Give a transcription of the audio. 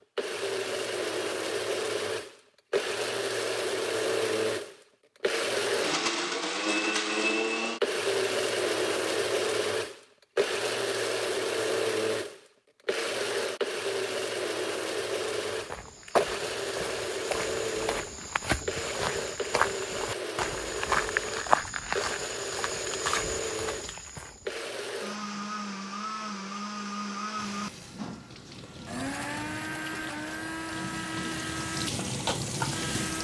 (no speech)